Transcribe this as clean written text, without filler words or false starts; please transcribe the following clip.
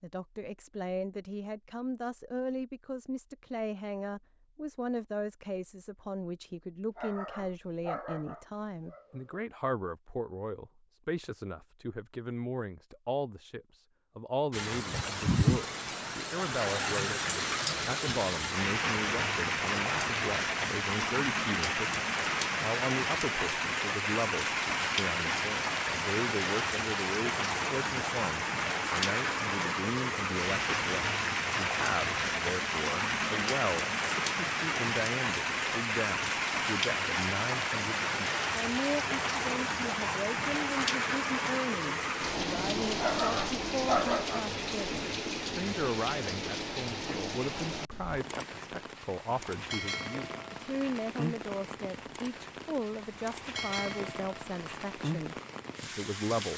The doctor explained that he had come thus early because Mr Clayhanger was one of those cases upon which he could look in casually at any time. In the great harbour of Port Royal, spacious enough to have given moorings to all the ships of all the navies of the world, the Arabella rode at the bottom and masonry rested upon a massive rock measuring 30 feet in thickness, while on the upper portion it was level surrounding shore. There they worked under the rays of the scorching sun, by night under the gleam of the electric light. We have, therefore, a well 60 feet in diameter dig down to a depth of 900 feet. By mere accident he had wakened and had risen early, arriving at the spot before 7:30. A stranger arriving at Spring Hill would have been surprised at the spectacle offered to his view. The two met on the doorstep, each full of a justifiable self-satisfaction. It was level